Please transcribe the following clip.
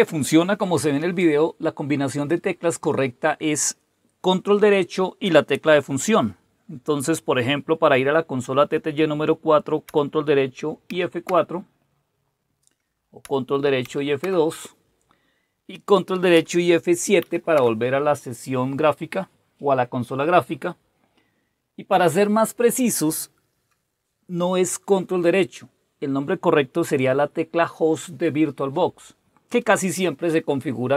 Funciona como se ve en el video. La combinación de teclas correcta es control derecho y la tecla de función. Entonces, por ejemplo, para ir a la consola TTY número 4, control derecho y F4, o control derecho y F2, y control derecho y F7 para volver a la sesión gráfica o a la consola gráfica. Y para ser más precisos, no es control derecho. El nombre correcto sería la tecla host de VirtualBox, que casi siempre se configura